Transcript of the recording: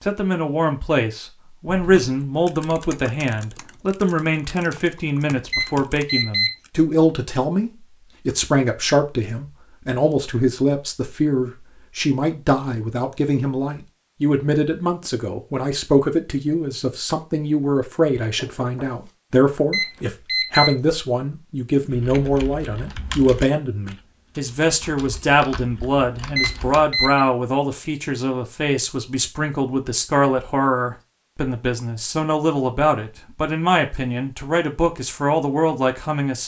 Set them in a warm place. When risen, mould them up with the hand. Let them remain 10 or 15 minutes before baking them. Too ill to tell me? It sprang up sharp to him, and almost to his lips, the fear she might die without giving him light. You admitted it months ago, when I spoke of it to you as of something you were afraid I should find out. Therefore, if, having this one, you give me no more light on it, you abandon me. His vesture was dabbled in blood, and his broad brow, with all the features of a face, was besprinkled with the scarlet horror. In the business, so know little about it, but in my opinion, to write a book is for all the world like humming a